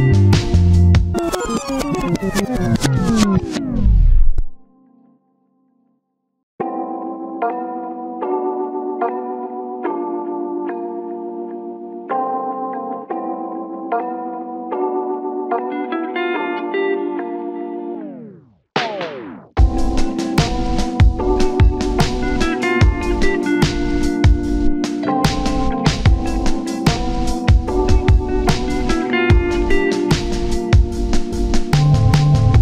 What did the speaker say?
(no speech)